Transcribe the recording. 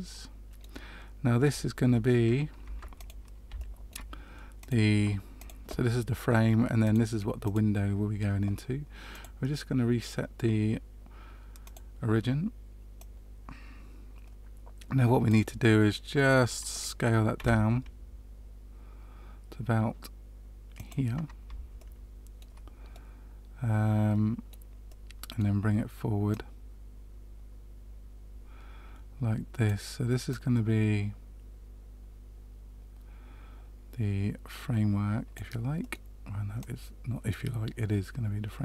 Now this is going to be so this is the frame, and then this is what the window will be going into. We're just going to reset the origin. Now what we need to do is just scale that down to about here, and then bring it forward like this. So this is going to be the framework, if you like. Well, no, it's not if you like, it is going to be the framework.